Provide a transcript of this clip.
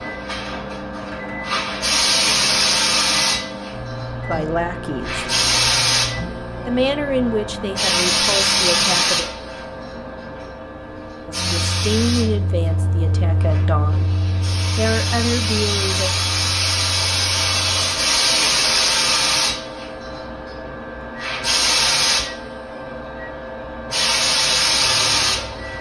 by lackeys. The manner in which they had repulsed the attack was to sustain in advance the attack at dawn. There are other beings of